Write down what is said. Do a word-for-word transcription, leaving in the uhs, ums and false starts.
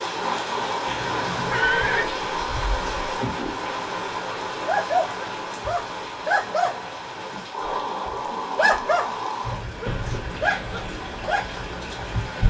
(no speech)